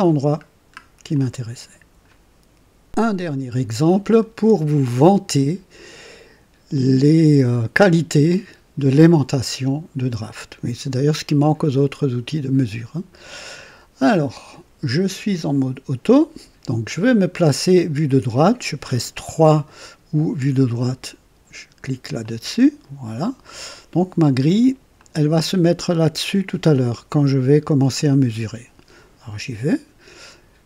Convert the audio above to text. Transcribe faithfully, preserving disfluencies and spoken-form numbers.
endroit qui m'intéressait. Un dernier exemple pour vous vanter les euh, qualités de l'aimantation de Draft. Oui, c'est d'ailleurs ce qui manque aux autres outils de mesure. Hein. Alors, je suis en mode auto, donc je vais me placer vue de droite, je presse trois ou vue de droite, je clique là-dessus, voilà. Donc ma grille, elle va se mettre là-dessus tout à l'heure, quand je vais commencer à mesurer. Alors j'y vais,